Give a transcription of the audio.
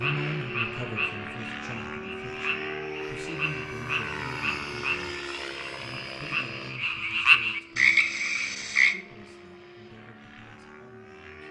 The man had recovered from the first shock of infection, perceiving the danger of moving the business, and putting it